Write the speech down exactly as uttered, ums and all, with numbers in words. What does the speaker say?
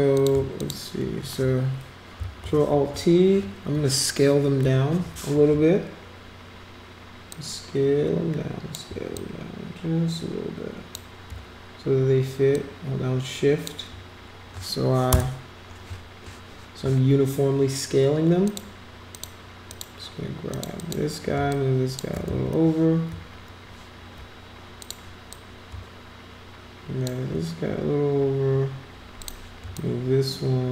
So let's see, so Control Alt T, I'm going to scale them down a little bit. Scale them down, scale them down just a little bit so that they fit. Hold down Shift. So I, so I'm uniformly scaling them. Just going to grab this guy, move this guy a little over. Move this guy a little over. Move this one.